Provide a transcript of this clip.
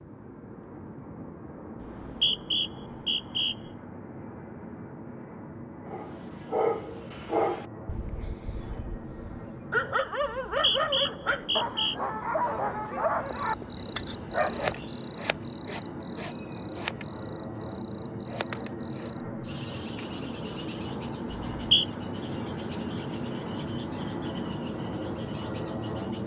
(no speech)